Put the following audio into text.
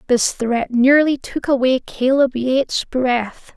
This threat nearly took away Caleb Yates' breath.